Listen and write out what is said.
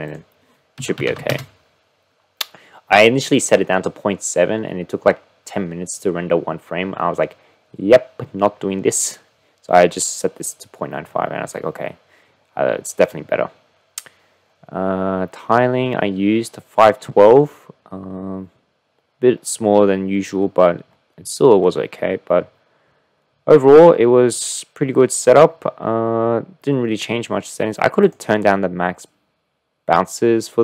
and it should be okay. I initially set it down to 0.7 and it took like 10 minutes to render one frame. I was like, yep, not doing this. So I just set this to 0.95 and I was like, okay, it's definitely better. Tiling, I used 512, bit smaller than usual, but it still was okay. But overall, it was pretty good setup. Didn't really change much settings. I could have turned down the max bounces for